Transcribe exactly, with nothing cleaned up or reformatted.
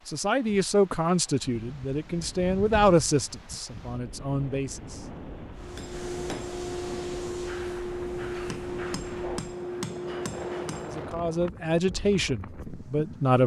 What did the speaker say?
Society is so constituted that it can stand without assistance upon its own basis. It's a cause of agitation, but not of